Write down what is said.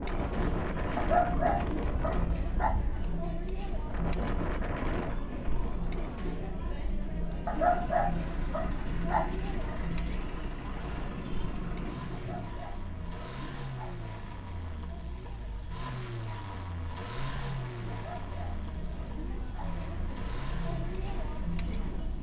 (no speech)